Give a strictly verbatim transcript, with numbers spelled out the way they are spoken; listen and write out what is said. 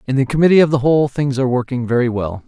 In the Committee of the Whole, things are working very well.